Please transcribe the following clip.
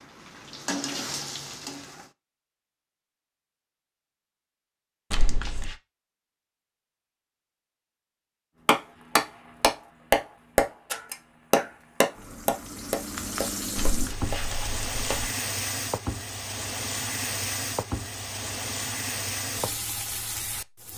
(no speech)